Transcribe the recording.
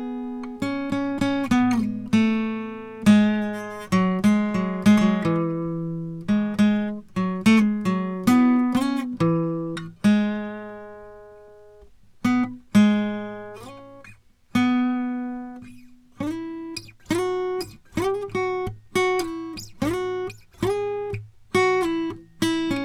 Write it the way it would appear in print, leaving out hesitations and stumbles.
(no speech)